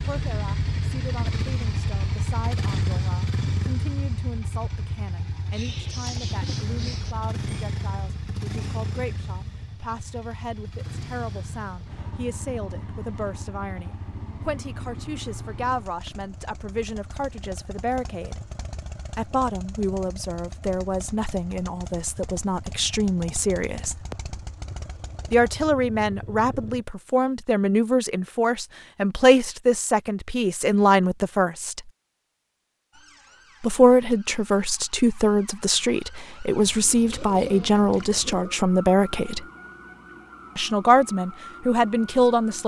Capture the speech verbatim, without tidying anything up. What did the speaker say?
Porphyra, seated on a paving stone beside Andorra, continued to insult the cannon, and each time that that gloomy cloud of projectiles, which is called grapeshot, passed overhead with its terrible sound, he assailed it with a burst of irony. Twenty cartouches for Gavroche meant a provision of cartridges for the barricade. At bottom, we will observe, there was nothing in all this that was not extremely serious. The artillerymen rapidly performed their maneuvers in force and placed this second piece in line with the first. Before it had traversed two-thirds of the street, it was received by a general discharge from the barricade. National Guardsmen, who had been killed on the slope